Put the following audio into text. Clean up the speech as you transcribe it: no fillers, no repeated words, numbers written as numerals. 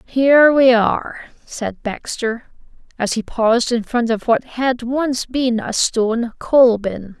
"Here we are," said Baxter, as he paused in front of what had once been a stone coal bin.